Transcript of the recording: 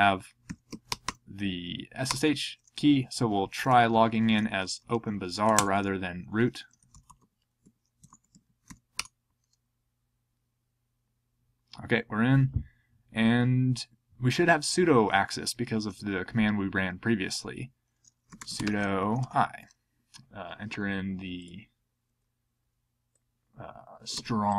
have the SSH key, so we'll try logging in as OpenBazaar rather than root. Okay, we're in, and we should have sudo access because of the command we ran previously. Sudo I. Enter in the strong